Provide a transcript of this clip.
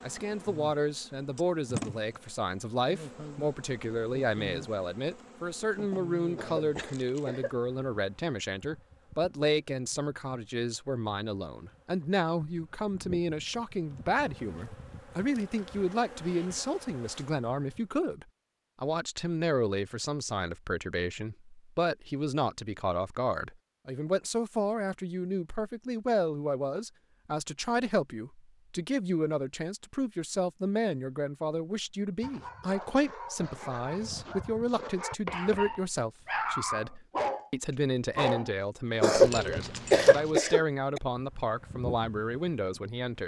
I scanned the waters and the borders of the lake for signs of life, more particularly, I may as well admit, for a certain maroon-colored canoe and a girl in a red tam-o'-shanter, but lake and summer cottages were mine alone. And now you come to me in a shocking bad humor. I really think you would like to be insulting Mr. Glenarm if you could. I watched him narrowly for some sign of perturbation, but he was not to be caught off guard. I even went so far after you knew perfectly well who I was, as to try to help you, to give you another chance to prove yourself the man your grandfather wished you to be. I quite sympathize with your reluctance to deliver it yourself, she said. Bates had been into Annandale to mail some letters, but I was staring out upon the park from the library windows when he entered.